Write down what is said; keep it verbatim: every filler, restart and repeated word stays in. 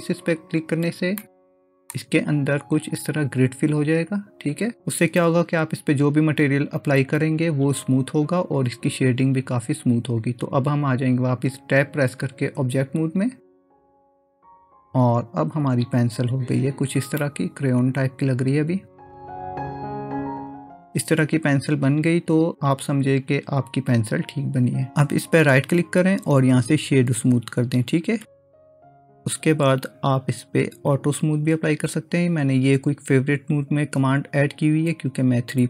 इस पर क्लिक करने से इसके अंदर कुछ इस तरह ग्रिड फिल हो जाएगा। ठीक है, उससे क्या होगा कि आप इस पे जो भी मटेरियल अप्लाई करेंगे वो स्मूथ होगा और इसकी शेडिंग भी काफ़ी स्मूथ होगी। तो अब हम आ जाएंगे वापस टैब प्रेस करके ऑब्जेक्ट मोड में, और अब हमारी पेंसिल हो गई है कुछ इस तरह की, क्रेयॉन टाइप की लग रही है। अभी इस तरह की पेंसिल बन गई तो आप समझे कि आपकी पेंसिल ठीक बनी है। अब इस पर राइट क्लिक करें और यहाँ से शेड स्मूथ कर दें। ठीक है, उसके बाद आप इस पे ऑटो स्मूथ भी अप्लाई कर सकते हैं। मैंने ये क्विक फेवरेट मोड में कमांड ऐड की हुई है क्योंकि मैं थ्री